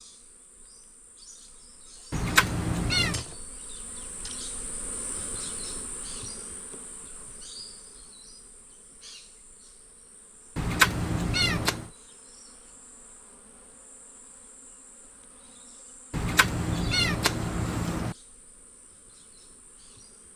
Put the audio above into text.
(no speech)